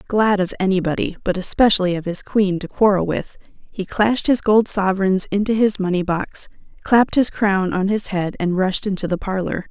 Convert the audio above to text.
Glad of anybody, but especially of his queen, to quarrel with, he clashed his gold sovereigns into his money box, clapped his crown on his head, and rushed into the parlor.